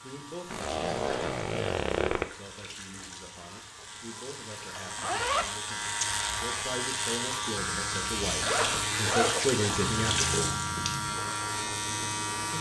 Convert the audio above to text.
We both so if I can use this up on it. We both of us are happy. Both sides are showing up here, but that's the white. And both children taking after this.